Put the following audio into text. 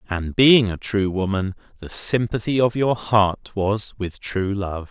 and being a true woman, the sympathy of your heart was with true love.